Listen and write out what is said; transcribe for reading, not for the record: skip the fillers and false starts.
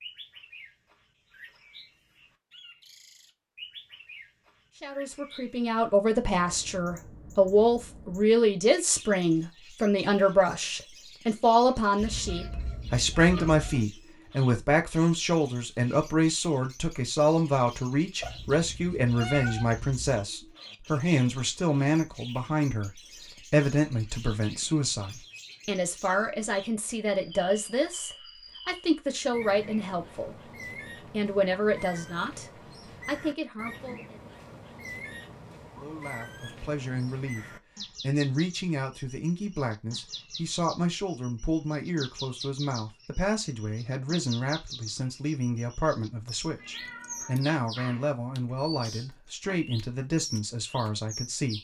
Shadows were creeping out over the pasture. A wolf really did spring from the underbrush and fall upon the sheep. I sprang to my feet, and with back-thrown shoulders and upraised sword took a solemn vow to reach, rescue, and revenge my princess. Her hands were still manacled behind her, evidently to prevent suicide. And as far as I can see that it does this, I think the show right and helpful. And whenever it does not, I think it harmful. Low laugh of pleasure and relief, and then reaching out through the inky blackness, he sought my shoulder and pulled my ear close to his mouth. The passageway had risen rapidly since leaving the apartment of the switch, and now ran level and well lighted, straight into the distance as far as I could see.